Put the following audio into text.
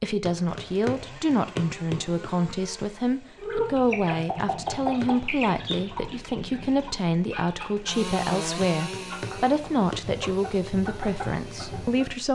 If he does not yield, do not enter into a contest with him, but go away after telling him politely that you think you can obtain the article cheaper elsewhere, but if not, that you will give him the preference. Believed herself